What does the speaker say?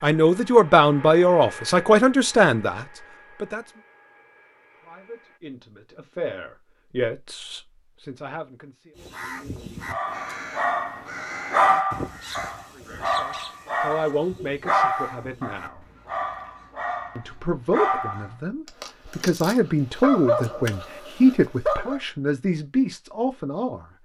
I know that you are bound by your office. I quite understand that. But that's a private, intimate affair. Yet, since I haven't concealed so I won't make a secret of it now. To provoke one of them, because I have been told that when heated with passion, as these beasts often are,